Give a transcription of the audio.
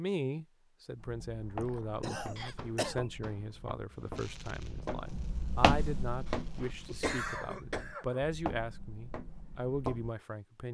Me, said Prince Andrew without looking up. He was censuring his father for the first time in his life. I did not wish to speak about it, but as you ask me, I will give you my frank opinion.